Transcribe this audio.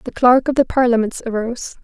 The Clerk of the Parliaments arose.